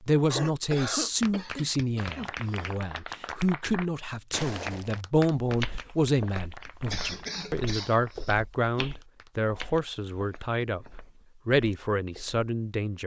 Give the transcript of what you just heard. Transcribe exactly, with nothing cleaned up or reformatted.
There was not a sous cuisinier in Rouen who could not have told you that Bon-Bon was a man of Dieu. In the dark background their horses were tied up, ready for any sudden danger.